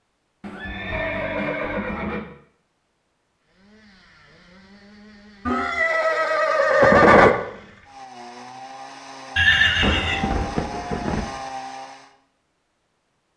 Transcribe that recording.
(no speech)